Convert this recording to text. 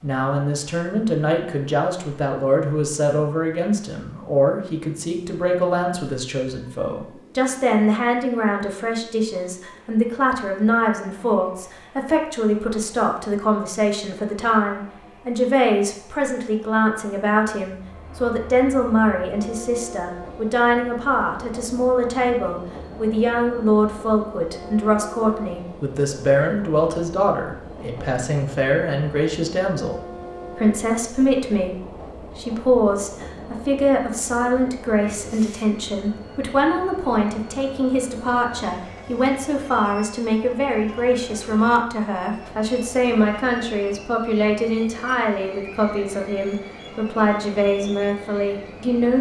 Now in this tournament a knight could joust with that lord who was set over against him, or he could seek to break a lance with his chosen foe. Just then the handing round of fresh dishes and the clatter of knives and forks effectually put a stop to the conversation for the time, and Gervase, presently glancing about him, saw that Denzil Murray and his sister were dining apart at a smaller table with young Lord Fulkwood and Ross Courtenay. With this baron dwelt his daughter, a passing fair and gracious damsel. Princess, permit me. She paused, a figure of silent grace and attention, but when on the point of taking his departure, he went so far as to make a very gracious remark to her. "I should say my country is populated entirely with copies of him," replied Gervase mirthfully. "You know